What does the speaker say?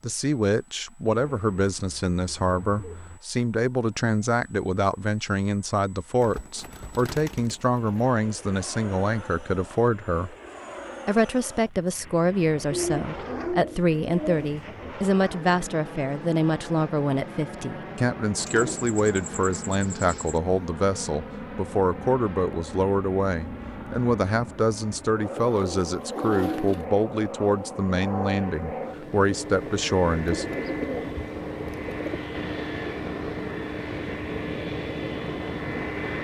The Sea Witch, whatever her business in this harbor, seemed able to transact it without venturing inside the forts, or taking stronger moorings than a single anchor could afford her. A retrospect of a score of years or so, at 3 and 30, is a much vaster affair than a much longer one at 50. Captain scarcely waited for his land tackle to hold the vessel before a quarter boat was lowered away, and with a half-dozen sturdy fellows as its crew pulled boldly towards the main landing, where he stepped ashore and disappeared.